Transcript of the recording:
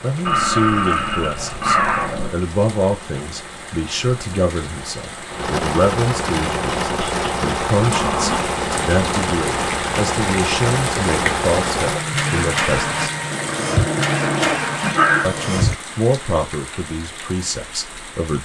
Let him soothe and caress us, and above all things, be sure to govern himself with reverence to his reason, and conscience to that degree as to be ashamed to make a false step in their presence. Actions more proper for these precepts of